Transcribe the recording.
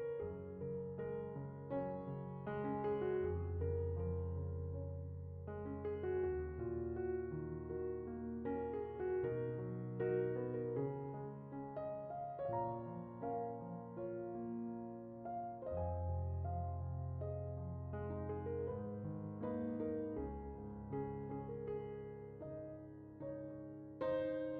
(no speech)